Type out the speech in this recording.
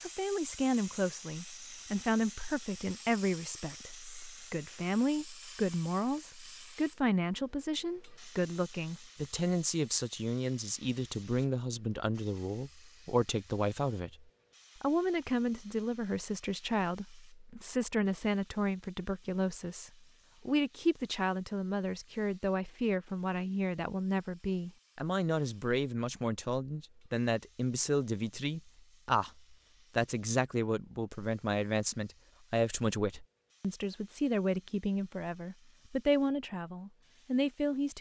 Her family scanned him closely and found him perfect in every respect. Good family, good morals, good financial position, good looking. The tendency of such unions is either to bring the husband under the rule or take the wife out of it. A woman had come in to deliver her sister's child, sister in a sanatorium for tuberculosis. We to keep the child until the mother is cured, though I fear from what I hear that will never be. Am I not as brave and much more intelligent than that imbecile de Vitry? Ah, that's exactly what will prevent my advancement. I have too much wit. Monsters would see their way to keeping him forever, but they want to travel, and they feel he's too